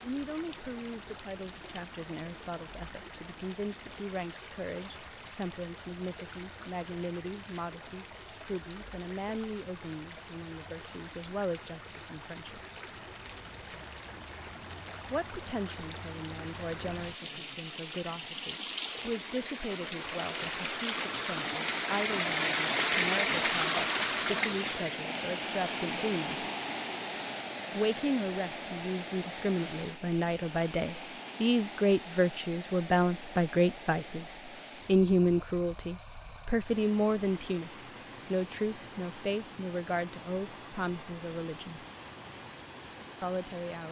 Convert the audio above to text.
You need only peruse the titles of chapters in Aristotle's Ethics to be convinced that he ranks courage, temperance, magnificence, magnanimity, modesty, prudence, and a manly openness among the virtues, as well as justice and friendship. What pretension can a man for a generous assistance or good offices, who has dissipated his wealth in profuse expenses, idle vanity, chimerical conduct, dissolute pleasures, or extravagant gaming? Waking or rest he used indiscriminately, by night or by day. These great virtues were balanced by great vices: inhuman cruelty, perfidy more than punitive, no truth, no faith, no regard to oaths, promises, or religion. Solitary hours